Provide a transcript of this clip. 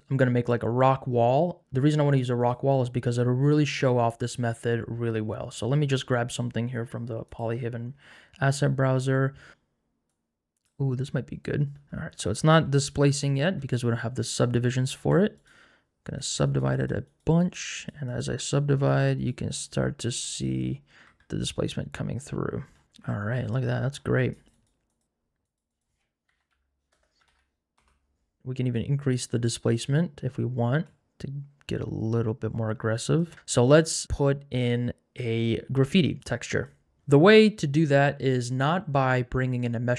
I'm going to make like a rock wall. The reason I want to use a rock wall is because it'll really show off this method really well. So let me just grab something here from the Polyhaven asset browser. Ooh, this might be good. All right, so it's not displacing yet because we don't have the subdivisions for it. I'm going to subdivide it a bunch. And as I subdivide, you can start to see the displacement coming through. All right, look at that. That's great. We can even increase the displacement if we want to get a little bit more aggressive. So let's put in a graffiti texture. The way to do that is not by bringing in a mesh